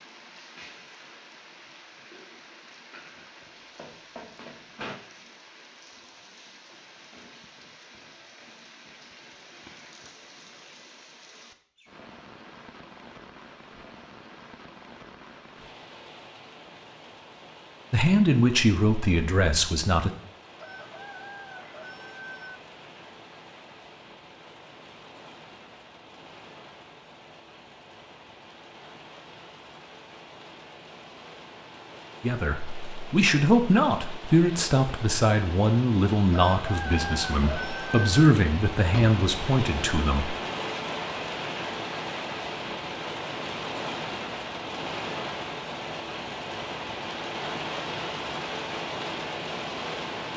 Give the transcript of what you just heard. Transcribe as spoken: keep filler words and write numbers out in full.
The hand in which he wrote the address was not a together. We should hope not. Here it stopped beside one little knot of businessmen, observing that the hand was pointed to them.